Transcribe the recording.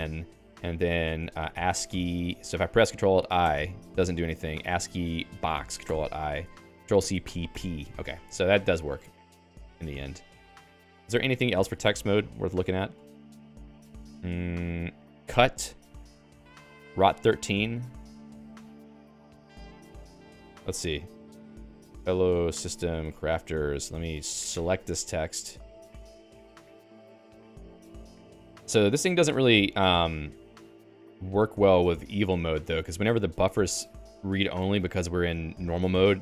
and then ASCII. So if I press Control-Alt-I, doesn't do anything. ASCII box, Control-Alt-I, Control-C-P-P. Okay, so that does work in the end. Is there anything else for text mode worth looking at? Cut, ROT13. Let's see. Hello, system crafters. Let me select this text. So this thing doesn't really work well with evil mode though, because whenever the buffer's read only because we're in normal mode,